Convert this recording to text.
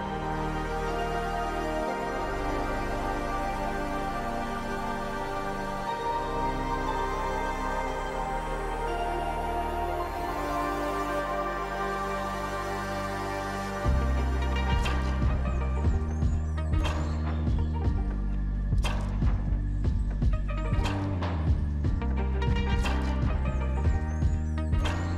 (no speech)